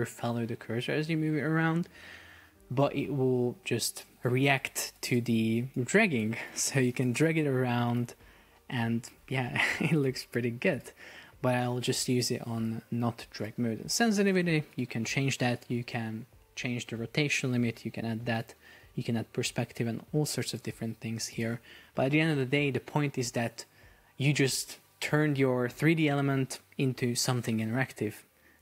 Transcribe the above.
follow the cursor as you move it around, but it will just react to the dragging. So you can drag it around and yeah, it looks pretty good. But I'll just use it on not drag mode. Sensitivity, you can change that. You can change the rotation limit, you can add that. You can add perspective and all sorts of different things here. But at the end of the day, the point is that you just turned your 3D element into something interactive.